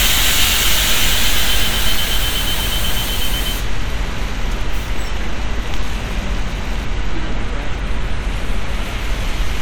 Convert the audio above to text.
(no speech)